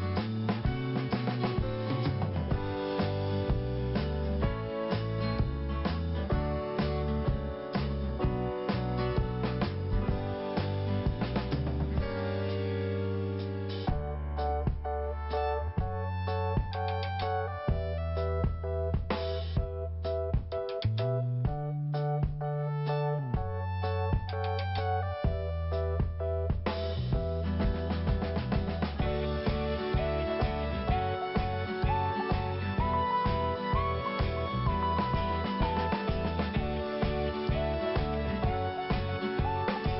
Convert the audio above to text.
(no speech)